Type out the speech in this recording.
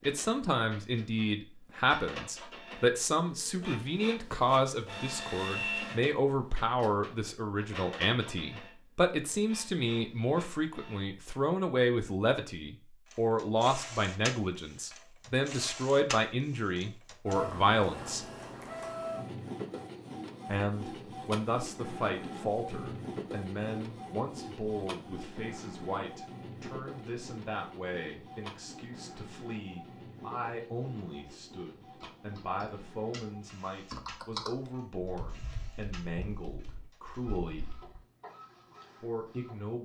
It sometimes, indeed, happens that some supervenient cause of discord may overpower this original amity, but it seems to me more frequently thrown away with levity, or lost by negligence, than destroyed by injury or violence. And when thus the fight faltered, and men, once bold with faces white, turned this and that way in excuse to flee, I only stood, and by the foeman's might was overborne and mangled cruelly. For ignoble